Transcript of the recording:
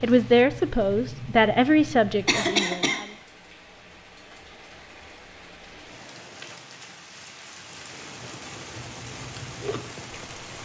It was there supposed that every subject of England